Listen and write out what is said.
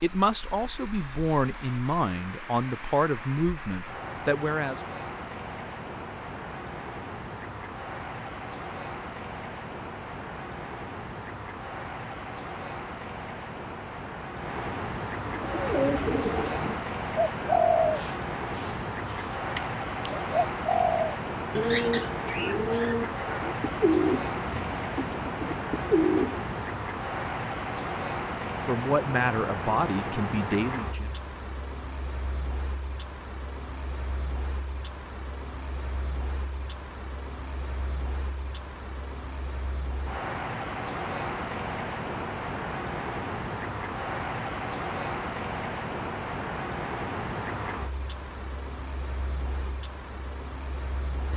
It must also be borne in mind on the part of movement that whereas from what matter a body can be daily generated.